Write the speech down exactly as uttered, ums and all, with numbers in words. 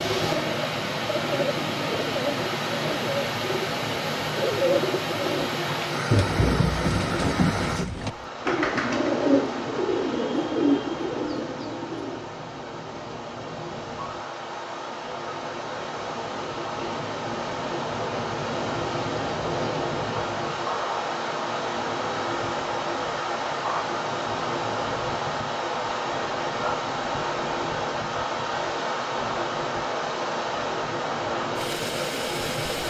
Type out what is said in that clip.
(no speech)